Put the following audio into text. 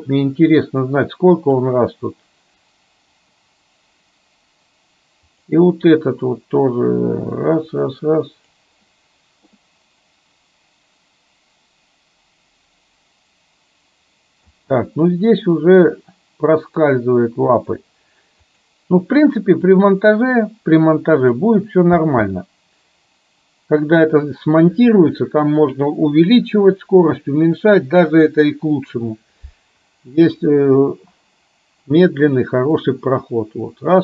Мне интересно знать, сколько он раз тут. И вот этот вот тоже раз. Так, ну здесь уже проскальзывает лапой. Ну, в принципе, при монтаже будет все нормально. Когда это смонтируется, там можно увеличивать скорость, уменьшать, даже это и к лучшему. Есть медленный, хороший проход. Вот, раз.